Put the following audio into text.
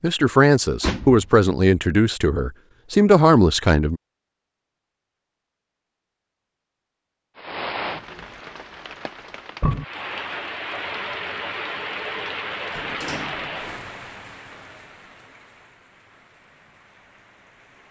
Mr. Francis, who was presently introduced to her, seemed a harmless kind of